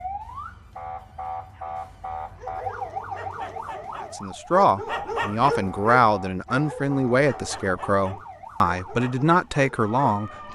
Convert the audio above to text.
In the straw, and he often growled in an unfriendly way at the Scarecrow. But it did not take her long